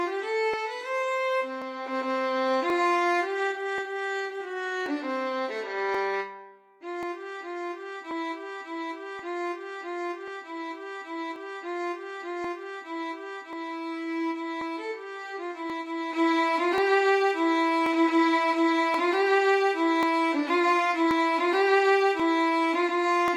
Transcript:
(no speech)